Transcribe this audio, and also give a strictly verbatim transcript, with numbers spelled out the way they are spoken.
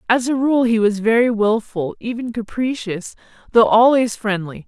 As a rule, he was very willful, even capricious, though always friendly.